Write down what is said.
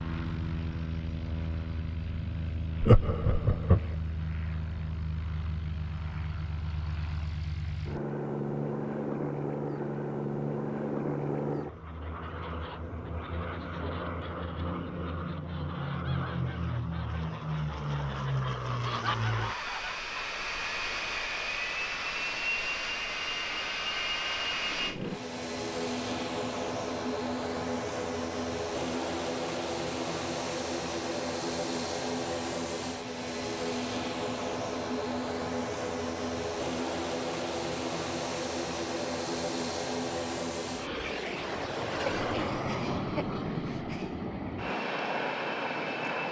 (no speech)